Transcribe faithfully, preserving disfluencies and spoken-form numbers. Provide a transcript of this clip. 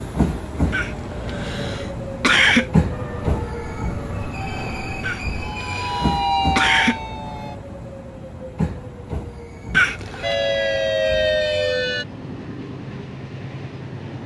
(no speech)